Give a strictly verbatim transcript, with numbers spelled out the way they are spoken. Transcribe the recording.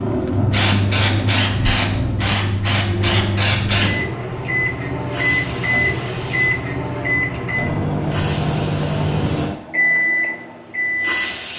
(no speech)